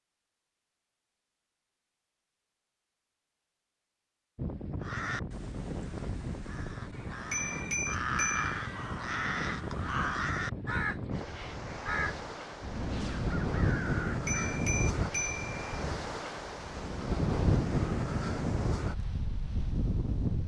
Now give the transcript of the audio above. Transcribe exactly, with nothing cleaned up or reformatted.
(no speech)